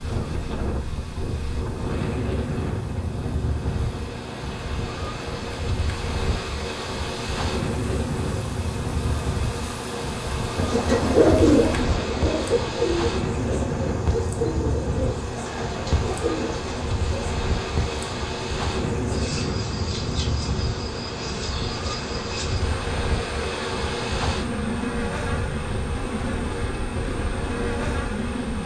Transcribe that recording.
(no speech)